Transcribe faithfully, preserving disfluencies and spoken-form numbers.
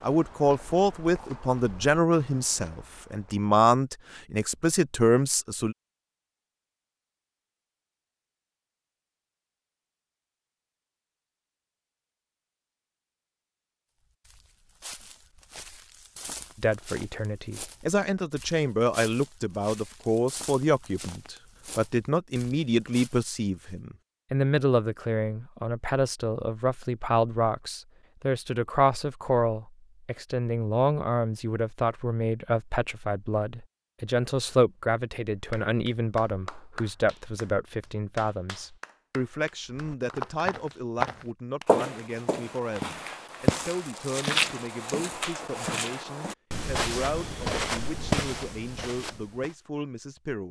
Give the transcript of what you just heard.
I would call forthwith upon the general himself and demand in explicit terms a solution. Dead for eternity. As I entered the chamber, I looked about, of course, for the occupant, but did not immediately perceive him. In the middle of the clearing, on a pedestal of roughly piled rocks, there stood a cross of coral, extending long arms you would have thought were made of petrified blood. A gentle slope gravitated to an uneven bottom, whose depth was about fifteen fathoms. The reflection that the tide of ill luck would not run against me forever, and so determined to make a bold kiss for information, as the route of the bewitching little angel, the graceful Missus Pirou.